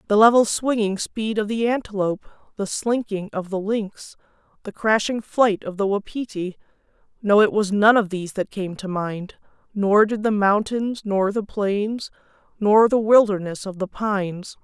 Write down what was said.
The level swinging speed of the antelope, the slinking of the lynx, the crashing flight of the wapiti. No, it was none of these that came to mind, nor did the mountains, nor the plains, nor the wilderness of the pines.